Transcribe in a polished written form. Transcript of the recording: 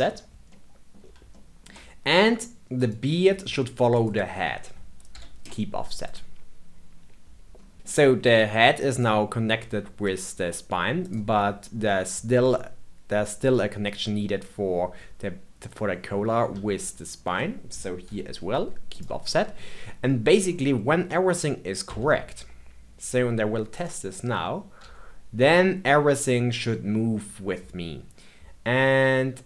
that. And the beard should follow the head. Keep offset. So the head is now connected with the spine, but there's still a connection needed for the collar with the spine. So here as well, keep offset. And basically when everything is correct, so when I will test this now, then everything should move with me. And